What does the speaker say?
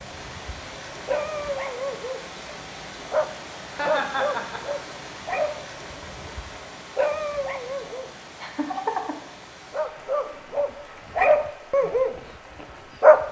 (no speech)